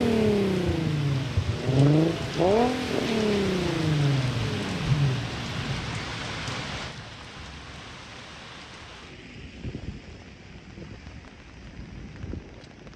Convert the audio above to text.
(no speech)